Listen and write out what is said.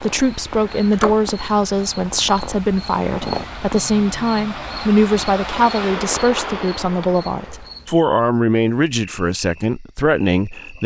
The troops broke in the doors of houses whence shots had been fired. At the same time, maneuvers by the cavalry dispersed the groups on the boulevard. Forearm remained rigid for a second, threatening,